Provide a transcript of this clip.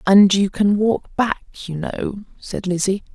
"And you can walk back, you know," said Lizzie.